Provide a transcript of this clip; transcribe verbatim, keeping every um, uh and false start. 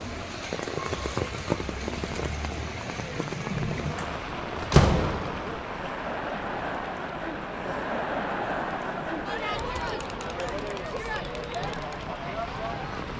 (no speech)